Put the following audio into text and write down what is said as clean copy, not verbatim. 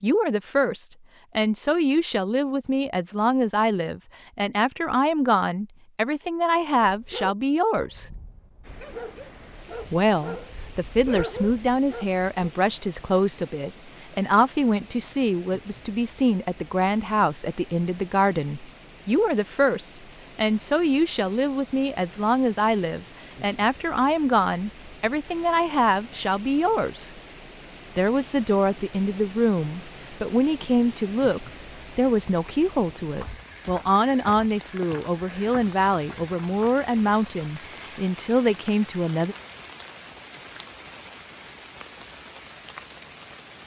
You are the first, and so you shall live with me as long as I live, and after I am gone, everything that I have shall be yours." Well, the fiddler smoothed down his hair and brushed his clothes a bit, and off he went to see what was to be seen at the grand house at the end of the garden. "You are the first, and so you shall live with me as long as I live, and after I am gone, everything that I have shall be yours." There was the door at the end of the room, but when he came to look, there was no keyhole to it. Well, on and on they flew, over hill and valley, over moor and mountain, until they came to another